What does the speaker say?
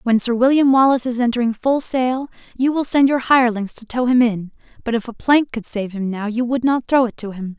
When Sir William Wallace is entering full sail, you will send your hirelings to tow him in, but if a plank could save him now, you would not throw it to him.